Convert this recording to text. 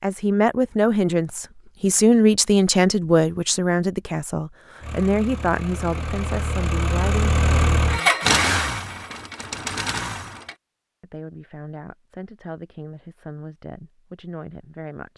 As he met with no hindrance, he soon reached the enchanted wood which surrounded the castle, and there he thought he saw the Princess Sunbeam riding. They would be found out, sent to tell the king that his son was dead, which annoyed him very much.